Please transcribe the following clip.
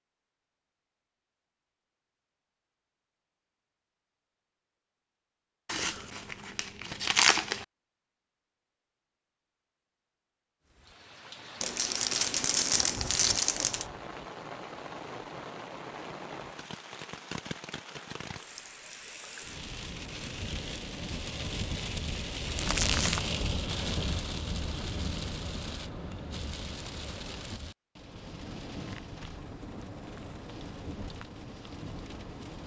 (no speech)